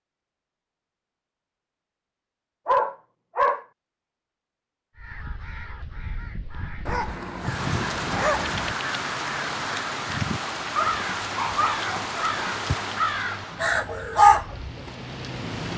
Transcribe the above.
(no speech)